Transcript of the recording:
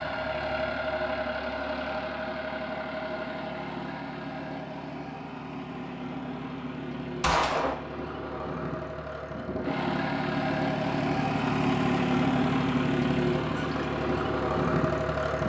(no speech)